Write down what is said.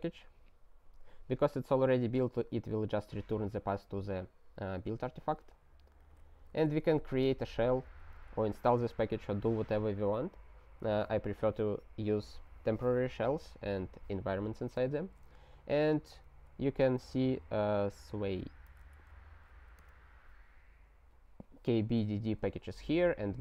package. Because it's already built, it will just return the path to the build artifact. And we can create a shell or install this package or do whatever we want. I prefer to use temporary shells and environments inside them. And you can see Sway KBDD packages here, and